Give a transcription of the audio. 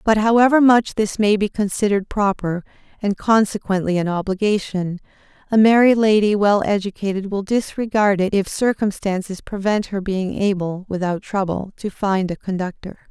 But however much this may be considered proper, and consequently an obligation, a married lady well educated will disregard it if circumstances prevent her being able, without trouble, to find a conductor.